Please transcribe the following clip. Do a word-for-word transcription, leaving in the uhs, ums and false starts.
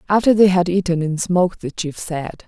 After they had eaten and smoked, the chief said,